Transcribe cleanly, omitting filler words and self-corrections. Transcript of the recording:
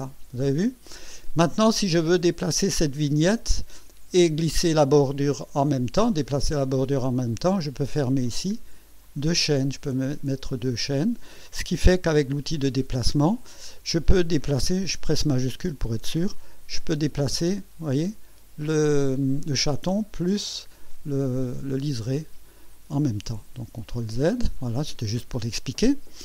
Vous avez vu? Maintenant, si je veux déplacer cette vignette et glisser la bordure en même temps, je peux fermer ici 2 chaînes. Je peux mettre 2 chaînes, ce qui fait qu'avec l'outil de déplacement, je peux déplacer, je presse majuscule pour être sûr, je peux déplacer, vous voyez, le chaton plus le liseré en même temps. Donc CTRL Z, voilà, c'était juste pour l'expliquer.